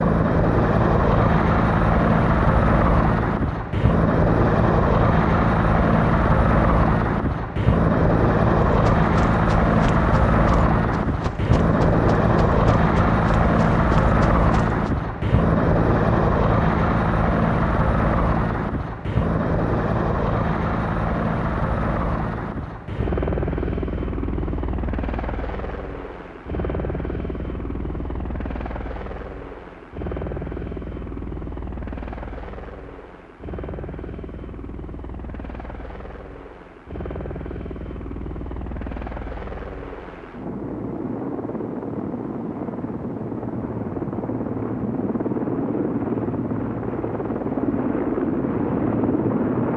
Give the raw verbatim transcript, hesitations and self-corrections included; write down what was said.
(no speech)